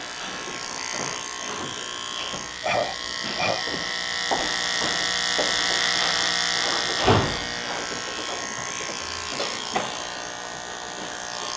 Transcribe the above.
(no speech)